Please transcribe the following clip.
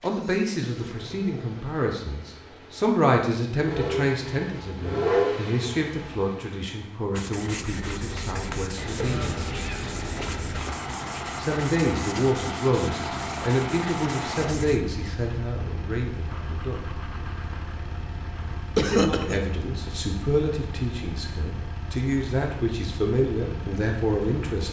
On the basis of the preceding comparisons, some writers attempt to trace tentatively the history of the flood tradition current among the peoples of southwest India. 7 days the waters rose, and at intervals of 7 days he sent out a raven and a duck. Is it not evidence of superlative teaching skill to use that which is familiar and therefore of interest